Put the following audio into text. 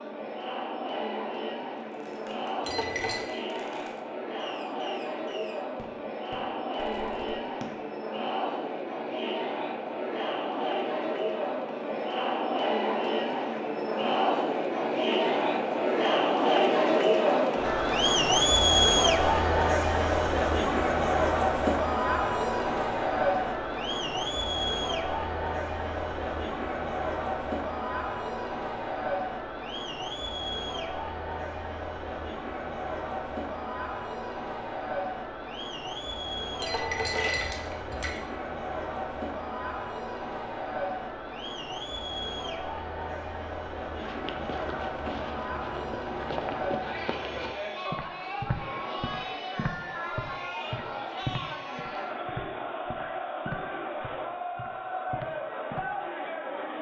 (no speech)